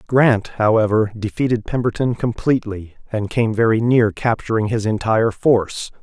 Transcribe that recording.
Grant, however, defeated Pemberton completely and came very near capturing his entire force,